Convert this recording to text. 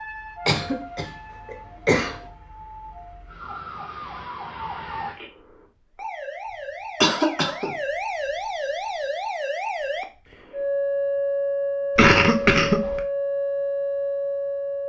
(no speech)